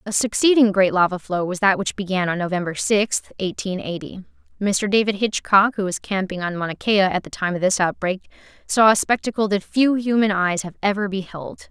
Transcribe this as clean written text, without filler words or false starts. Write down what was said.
A succeeding great lava flow was that which began on November 6, 1880. Mr. David Hitchcock, who was camping on Mauna Kea at the time of this outbreak, saw a spectacle that few human eyes have ever beheld.